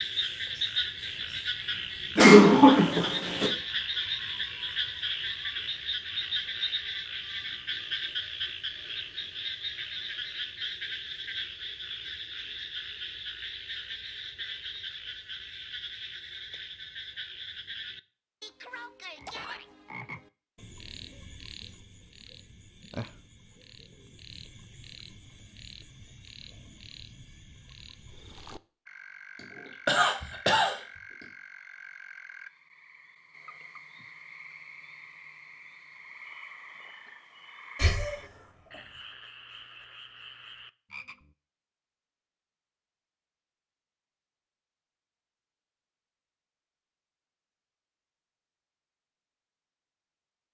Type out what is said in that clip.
(no speech)